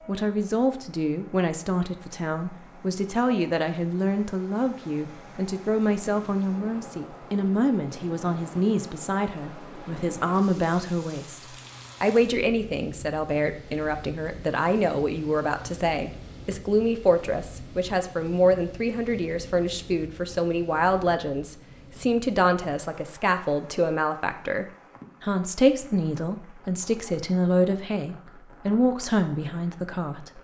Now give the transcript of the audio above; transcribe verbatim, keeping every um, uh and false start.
What I resolved to do when I started for town was to tell you that I had learned to love you and to throw myself on your mercy." In a moment he was on his knees beside her, with his arm about her waist. "I wager anything," said Albert, interrupting her, "that I know what you were about to say. This gloomy fortress, which has for more than three hundred years furnished food for so many wild legends, seemed to Dantès like a scaffold to a malefactor." Hans takes the needle and sticks it in a load of hay, and walks home behind the cart.